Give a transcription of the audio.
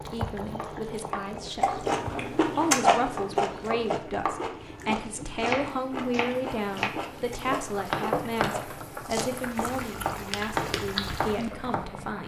eagerly, with his eyes shut. All his ruffles were gray with dust, and his tail hung wearily down, the tassel at half-mast, as if in mourning for the master whom he had come to find.